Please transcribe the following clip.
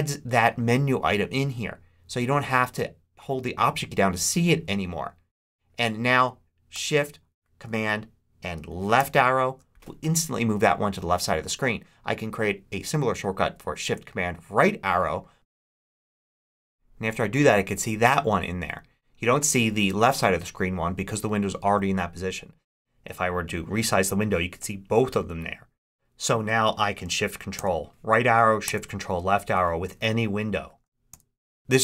that menu item in here. So you don't have to hold the Option key down to see it anymore. And now Shift, Command, and left arrow will instantly move that one to the left side of the screen. I can create a similar shortcut for Shift, Command, right arrow. And after I do that I can see that one in there. You don't see the left side of the screen one because the window is already in that position. If I were to resize the window you could see both of them there. So now I can Shift Control right arrow, Shift Control left arrow with any window.